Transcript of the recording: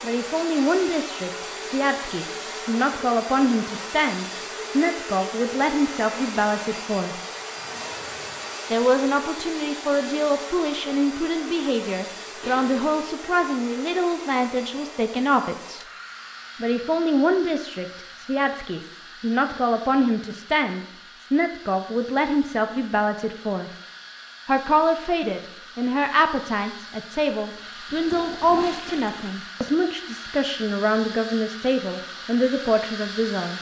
But if only one district, Sviatski, did not call upon him to stand, Snetkov would let himself be balloted for. There was an opportunity for a deal of foolish and imprudent behaviour, but on the whole surprisingly little advantage was taken of it. But if only one district, Sviatski, did not call upon him to stand, Snetkov would let himself be balloted for. Her colour faded, and her appetite, at table, dwindled almost to nothing. There was much discussion around the governor's table under the portrait of the Tsar.